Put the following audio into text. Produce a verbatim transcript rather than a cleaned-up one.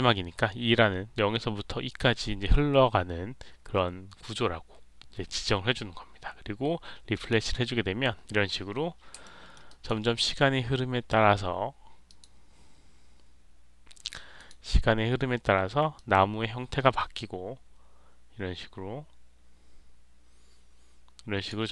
마지막이니까 이라는 영에서부터 이까지 이제 흘러가는 그런 구조라고 이제 지정을 해주는 겁니다. 그리고 리플레시를 해주게 되면 이런 식으로 점점 시간의 흐름에 따라서 시간의 흐름에 따라서 나무의 형태가 바뀌고 이런 식으로 이런 식으로